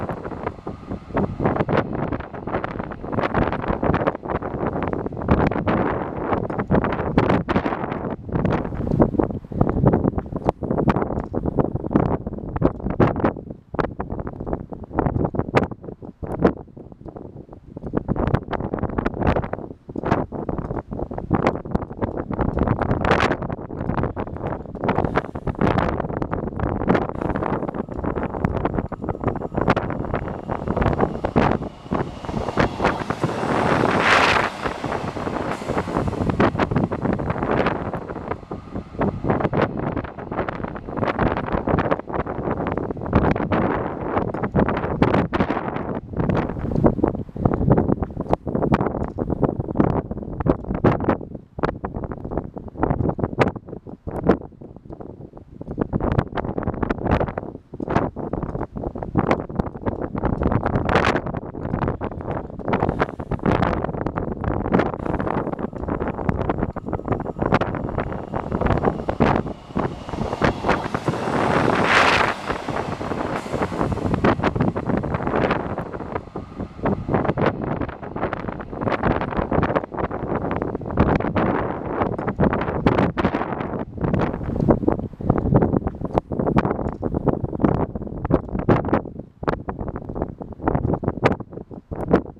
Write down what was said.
(no speech)